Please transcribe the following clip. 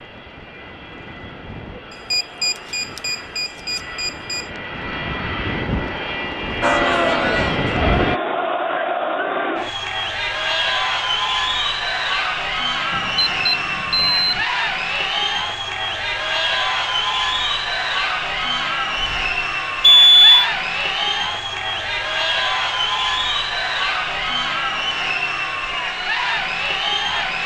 (no speech)